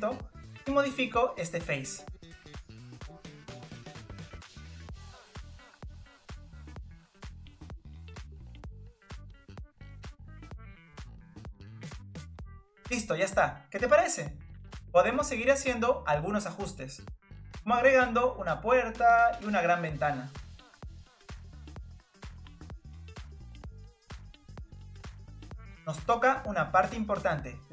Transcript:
y modifico este face. Listo, ya está. ¿Qué te parece? Podemos seguir haciendo algunos ajustes, como agregando una puerta y una gran ventana. Nos toca una parte importante.